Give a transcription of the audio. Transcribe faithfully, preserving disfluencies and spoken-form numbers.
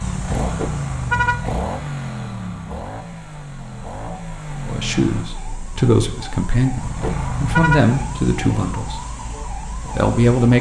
or shoes to those of his companion, and from them to the two bundles. They'll be able to make